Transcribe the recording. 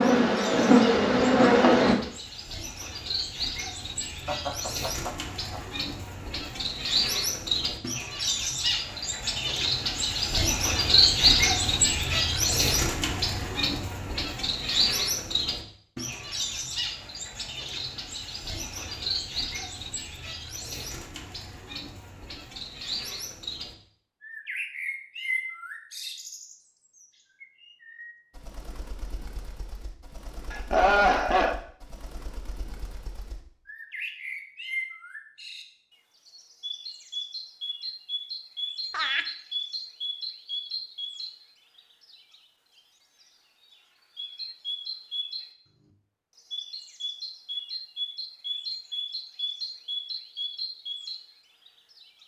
(no speech)